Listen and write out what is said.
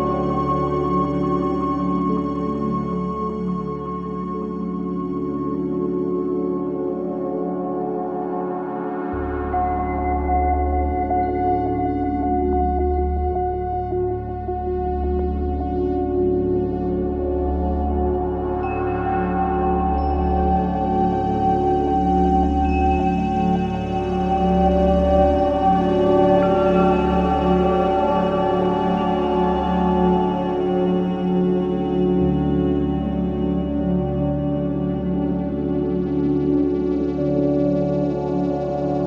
(no speech)